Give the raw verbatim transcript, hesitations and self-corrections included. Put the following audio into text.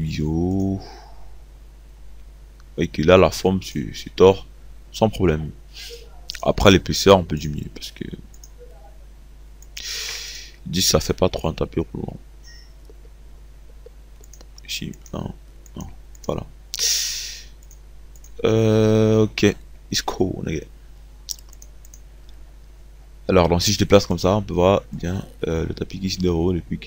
vidéo. Et qu'il a la forme sur, sur tort sans problème. Après l'épaisseur on peut diminuer parce que dix ça fait pas trop un tapis roulant. Ici, non, non, voilà. Euh, ok, it's cool. Okay. Alors donc si je déplace comme ça, on peut voir bien euh, le tapis qui se déroule et puis